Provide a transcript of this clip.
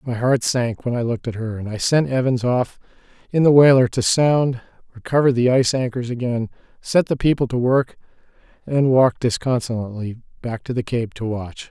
My heart sank when I looked at her, and I sent Evans off in the whaler to sound, recover the ice anchors again, set the people to work, and walked disconsolately back to the Cape to watch.